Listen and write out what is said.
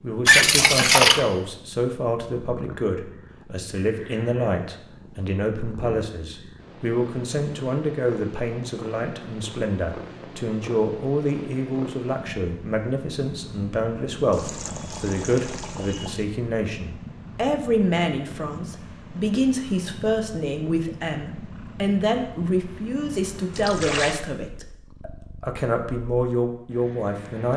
We will sacrifice ourselves so far to the public good as to live in the light and in open palaces. We will consent to undergo the pains of light and splendour, to endure all the evils of luxury, magnificence and boundless wealth, for the good of the forsaken nation. Every man in France begins his first name with M, and then refuses to tell the rest of it. I cannot be more your wife than I